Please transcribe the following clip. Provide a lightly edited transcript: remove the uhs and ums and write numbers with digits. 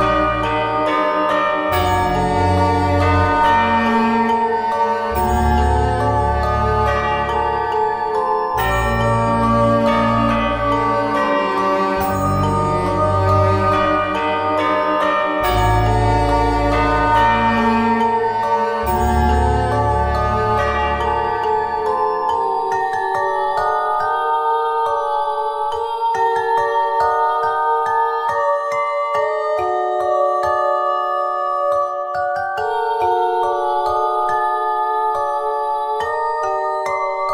(no speech)